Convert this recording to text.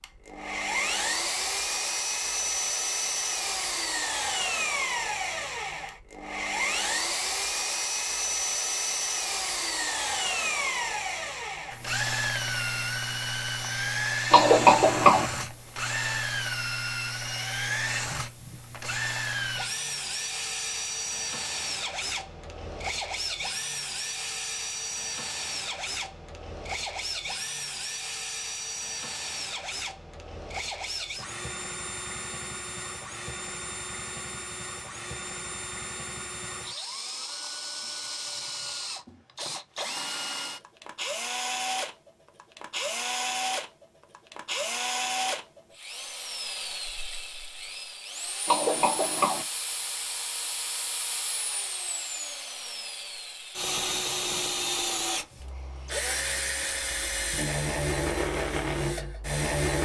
(no speech)